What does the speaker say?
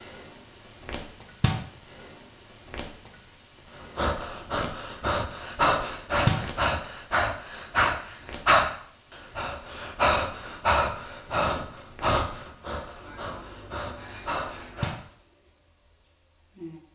(no speech)